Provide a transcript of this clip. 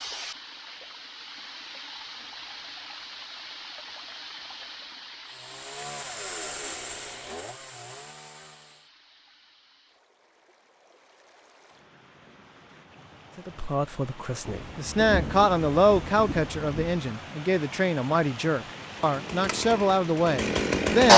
To the pod for the christening. The snag caught on the low cowcatcher of the engine and gave the train a mighty jerk. Knocked several out of the way. Then